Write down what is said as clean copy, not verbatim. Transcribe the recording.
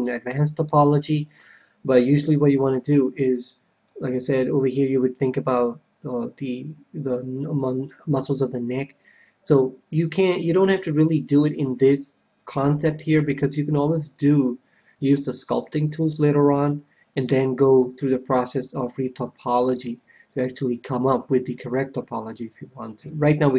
advanced topology. But usually what you want to do is, like I said, over here you would think about the muscles of the neck. So you don't have to really do it in this concept here, because you can always use the sculpting tools later on and then go through the process of retopology to actually come up with the correct topology if you want to. Right now